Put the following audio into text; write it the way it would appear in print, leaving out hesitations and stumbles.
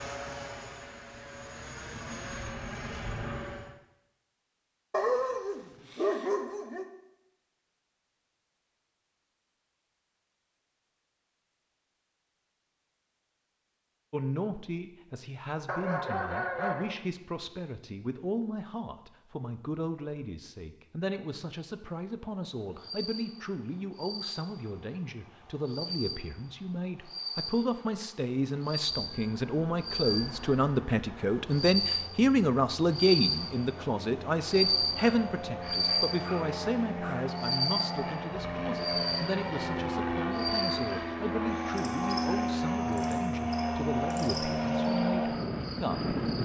For naughty as he has been to me, I wish his prosperity with all my heart, for my good old lady's sake. And then it was such a surprise upon us all. I believe truly you owe some of your danger to the lovely appearance you made. I pulled off my stays and my stockings and all my clothes to an under petticoat, and then, hearing a rustle again in the closet, I said, Heaven protect us, but before I say my prayers I must look into this closet. And then it was such a surprise upon us all. I believe truly you owe some of your danger to the lovely appearance you made. Come,